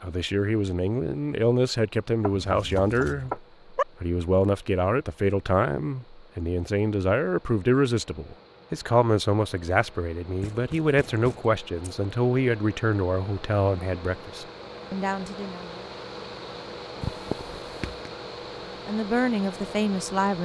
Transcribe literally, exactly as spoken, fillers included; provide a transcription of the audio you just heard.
Uh, this year he was in England. Illness had kept him to his house yonder, but he was well enough to get out at the fatal time, and the insane desire proved irresistible. His calmness almost exasperated me, but he would answer no questions until we had returned to our hotel and had breakfast. I'm down to dinner. And the burning of the famous library